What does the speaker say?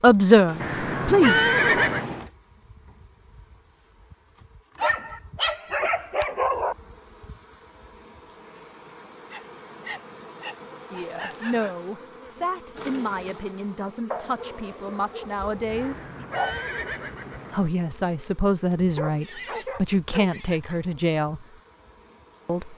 Observe, please. Yeah, no. That, in my opinion, doesn't touch people much nowadays. Oh yes, I suppose that is right. But you can't take her to jail.